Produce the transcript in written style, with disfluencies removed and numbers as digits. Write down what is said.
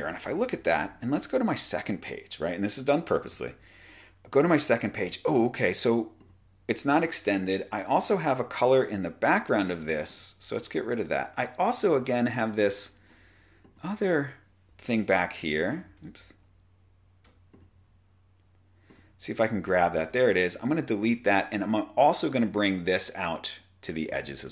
And if I look at that, and let's go to my second page, right? And this is done purposely. I'll go to my second page. Oh, okay, so it's not extended. I also have a color in the background of this, so let's get rid of that. I also, again, have this other thing back here. Oops. See if I can grab that. There it is. I'm going to delete that, and I'm also going to bring this out to the edges as